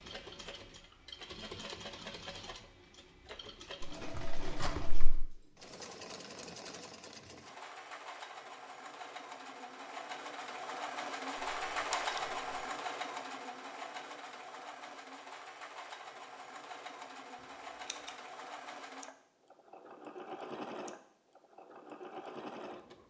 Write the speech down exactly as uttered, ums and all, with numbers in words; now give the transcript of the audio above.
(no speech)